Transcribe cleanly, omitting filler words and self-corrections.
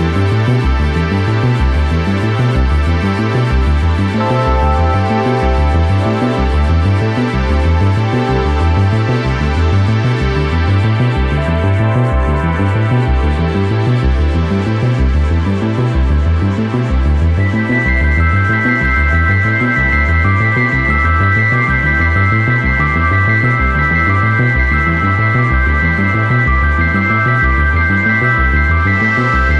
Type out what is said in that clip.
(no speech)